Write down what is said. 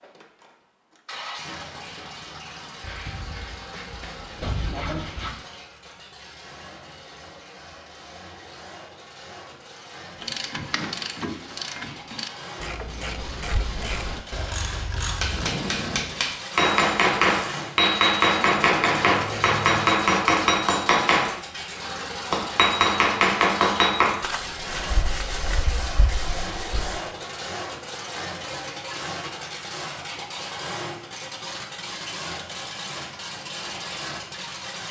Nothing.